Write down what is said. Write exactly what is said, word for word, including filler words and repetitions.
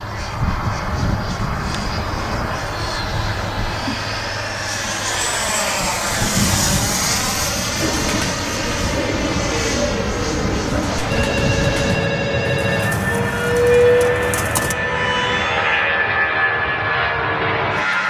(no speech)